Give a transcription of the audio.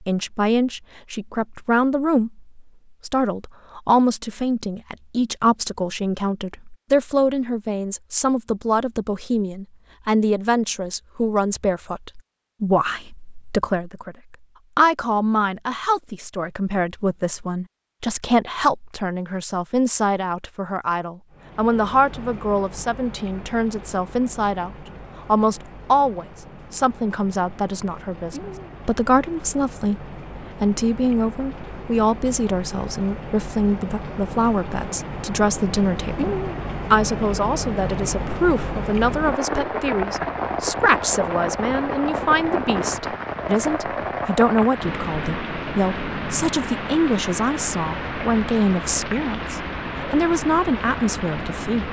Inch by inch she crept round the room, startled almost to fainting at each obstacle she encountered. There flowed in her veins some of the blood of the bohemian and the adventuress who runs barefoot. "Why," declared the critic, "I call mine a healthy story compared with this one. Just can't help turning herself inside out for her idol. And when the heart of a girl of 17 turns itself inside out, almost always something comes out that is not her business." But the garden was lovely, and tea being over, we all busied ourselves in riffling the flower beds to dress the dinner table. I suppose also that it is a proof of another of his pet theories. Scratch civilized man and you find the beast. It isn't? I don't know what you'd called it, though such of the English as I saw weren't gay enough spirits, and there was not an atmosphere of defeat.